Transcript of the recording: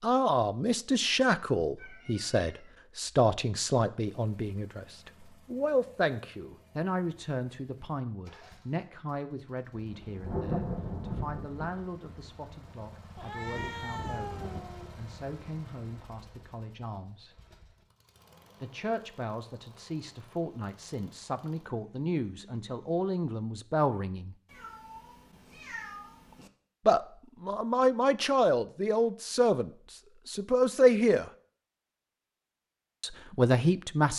"Ah, Mr. Shackle," he said, starting slightly on being addressed. "Well, thank you." Then I returned through the pine wood, neck high with red weed here and there, to find the landlord of the Spotted Clock had already found Berwick, and so came home past the College Arms. The church bells that had ceased a fortnight since suddenly caught the news, until all England was bell-ringing. "But my child, the old servant, suppose they hear?" With a heaped mass